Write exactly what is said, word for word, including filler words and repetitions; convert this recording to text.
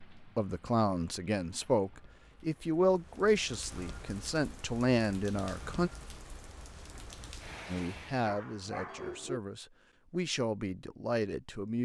of the clowns again spoke, "if you will graciously consent to land in our country we have is at your service, we shall be delighted to amuse